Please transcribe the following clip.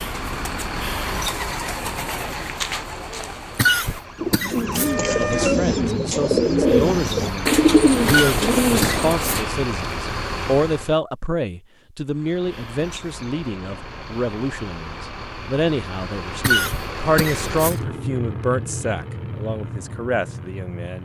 His friends and associates, the owners of the mill, appeared responsible citizens, or they fell a prey to the merely adventurous leading of revolutionaries. But anyhow, they were steered, parting a strong perfume of burnt sack, along with his caress of the young man.